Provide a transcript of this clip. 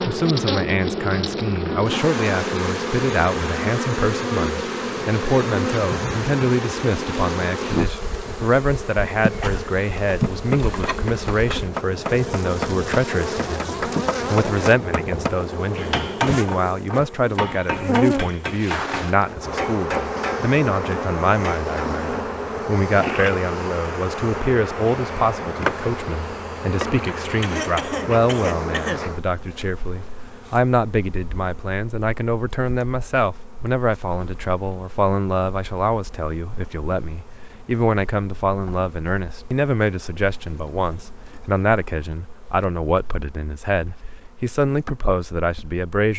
Pursuance of my aunt's kind scheme, I was shortly afterwards fitted out with a handsome purse of money, and a portmanteau, and tenderly dismissed upon my expedition. The reverence that I had for his grey head was mingled with commiseration for his faith in those who were treacherous to him, and with resentment against those who injured him. In the meanwhile, you must try to look at it from a new point of view, and not as a schoolboy. The main object on my mind, I remember, when we got fairly on the road, was to appear as old as possible to the coachman, and to speak extremely gruffly. Well, well, man, said the doctor cheerfully, I am not bigoted to my plans, and I can overturn them myself. Whenever I fall into trouble, or fall in love, I shall always tell you, if you'll let me, even when I come to fall in love in earnest. He never made a suggestion but once, and on that occasion, I don't know what put it in his head, he suddenly proposed that I should be a brazier